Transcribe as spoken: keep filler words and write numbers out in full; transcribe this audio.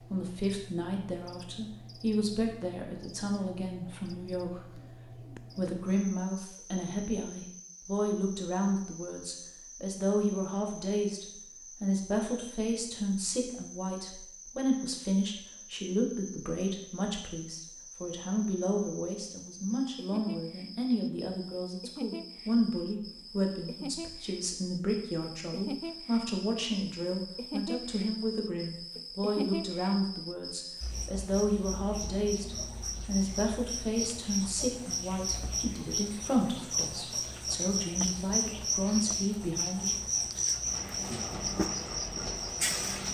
On the fifth night thereafter, he was back there at the tunnel again from New York. With a grim mouth and a happy eye, Roy looked around at the words as though he were half dazed, and his baffled face turned sick and white. When it was finished, she looked at the braid, much pleased, for it hung below her waist and was much longer than any of the other girls at school. One bully, who had been conspicuous in the brickyard trouble, after watching a drill, went up to him with a grin. Roy looked around at the words, as though he were half dazed, and his baffled face turned sick and white. He did it in front, of course, so Jean invited the bronze heap behind it.